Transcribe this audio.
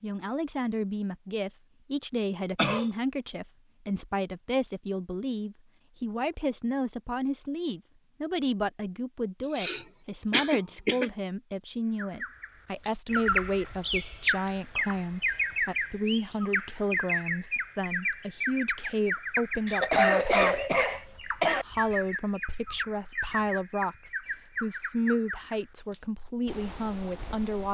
Young Alexander B. McGiff each day had a clean handkerchief. In spite of this, if you'll believe, he wiped his nose upon his sleeve. Nobody but a goop would do it. His mother'd scold him if she knew it. I estimated the weight of this giant clam at 300 kilograms. Then a huge cave opened up in our path, hollowed from a picturesque pile of rocks whose smooth heights were completely hung with underwater